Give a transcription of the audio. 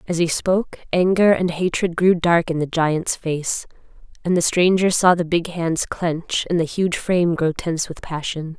As he spoke, anger and hatred grew dark in the giant's face, and the stranger saw the big hands clench and the huge frame grow tense with passion.